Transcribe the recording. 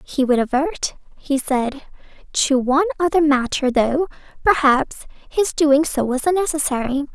he would avert, he said. To one other matter, though, perhaps his doing so was unnecessary.